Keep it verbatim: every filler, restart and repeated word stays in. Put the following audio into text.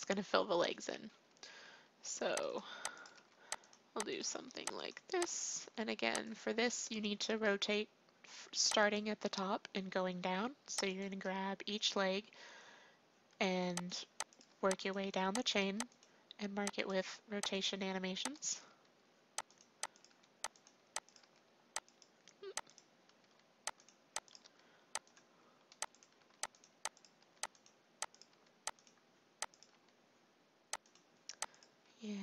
it's going to fill the legs in. So I'll do something like this. And again, for this, you need to rotate starting at the top and going down. So you're going to grab each leg and work your way down the chain and mark it with rotation animations.